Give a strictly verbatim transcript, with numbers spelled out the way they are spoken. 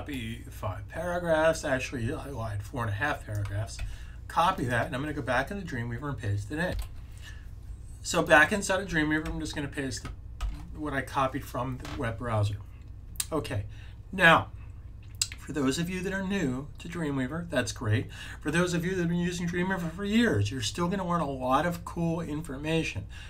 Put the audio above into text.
Copy five paragraphs. Actually, I lied, four and a half paragraphs. Copy that, and I'm going to go back into Dreamweaver and paste it in. So back inside of Dreamweaver, I'm just going to paste what I copied from the web browser. Okay, now, for those of you that are new to Dreamweaver, that's great. For those of you that have been using Dreamweaver for years, you're still going to learn a lot of cool information.